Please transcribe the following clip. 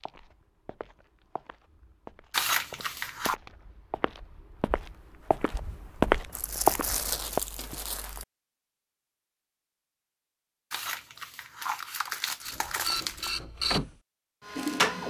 (no speech)